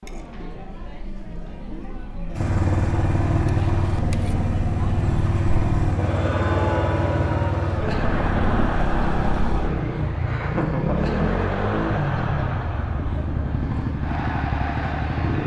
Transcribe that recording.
(no speech)